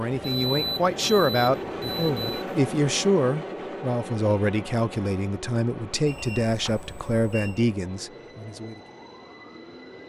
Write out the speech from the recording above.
or anything you ain't quite sure about. Oh, if you're sure. Ralph was already calculating the time it would take to dash up to Claire Van Degen's on his way to...